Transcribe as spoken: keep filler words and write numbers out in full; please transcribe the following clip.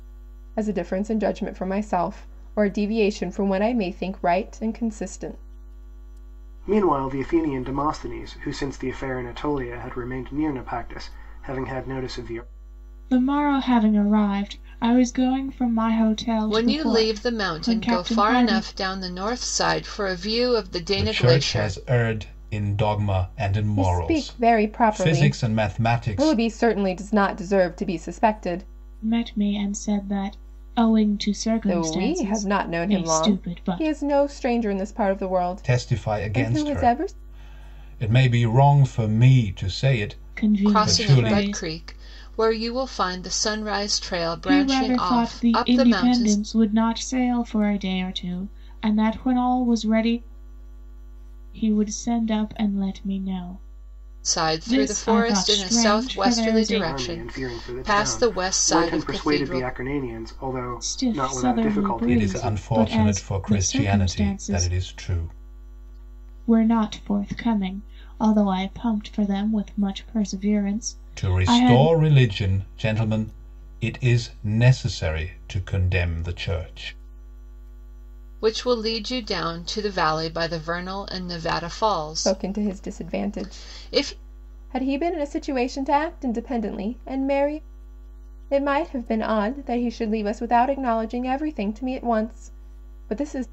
as a difference in judgment from myself, or a deviation from what I may think right and consistent. Meanwhile the Athenian Demosthenes, who since the affair in Aetolia had remained near Naupactus, having had notice of the... The morrow having arrived, I was going from my hotel to When the you port, leave the mountain, go far Hardy... enough down the north side for a view of the Dana Glacier. The Church has erred in dogma and in morals. You speak very properly. Physics and mathematics... Willoughby certainly does not deserve to be suspected. Met me and said that, owing to circumstances... Though we have not known him long, stupid, but... he is no stranger in this part of the world. Testify against and who her. Has ever... It may be wrong for me to say it, Crossing surely... at Red Creek, where you will find the Sunrise Trail branching off the up the mountains. Independence would not sail for a day or two, and that when all was ready, he would send up and let me know. Side through this the forest in a southwesterly direction, past the west side of persuaded Cathedral. The Acarnanians, although Stiff not without difficulty. It is unfortunate for Christianity that it is true. Were not forthcoming, although I pumped for them with much perseverance. To restore had... religion, gentlemen, it is necessary to condemn the Church. Which will lead you down to the valley by the Vernal and Nevada Falls. Spoken to his disadvantage. If had he been in a situation to act independently and marry, it might have been odd that he should leave us without acknowledging everything to me at once. But this is